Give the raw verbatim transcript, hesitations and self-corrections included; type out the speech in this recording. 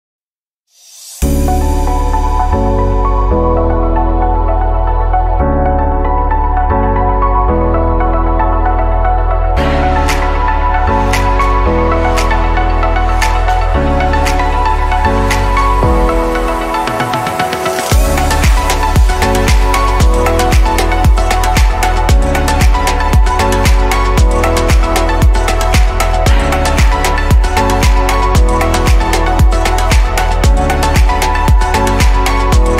(no speech)